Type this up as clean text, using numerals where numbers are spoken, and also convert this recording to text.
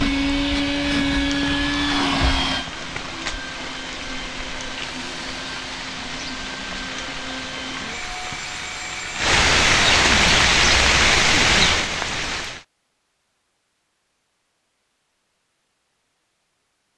(no speech)